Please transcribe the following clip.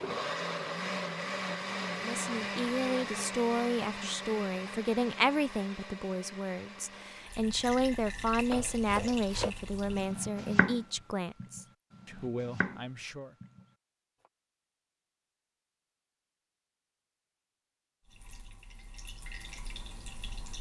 listening eagerly to story after story, forgetting everything but the boys' words, and showing their fondness and admiration for the romancer in each glance. Who will, I'm sure.